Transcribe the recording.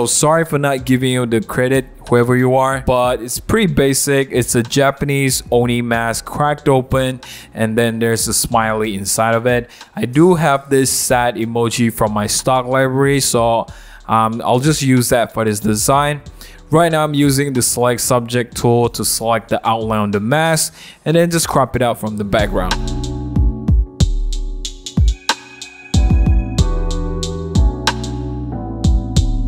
Sorry for not giving you the credit, whoever you are, but it's pretty basic. It's a Japanese Oni mask cracked open, and then there's a smiley inside of it. I do have this sad emoji from my stock library, so I'll just use that for this design. Right now I'm using the select subject tool to select the outline on the mask and then just crop it out from the background.